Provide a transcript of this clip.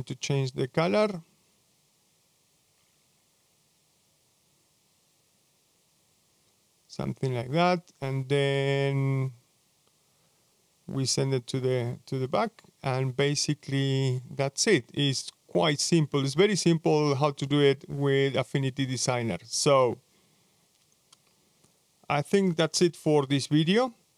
to change the color. Something like that, and then we send it to the back, and basically that's it. It's quite simple. It's very simple how to do it with Affinity Designer. So I think that's it for this video.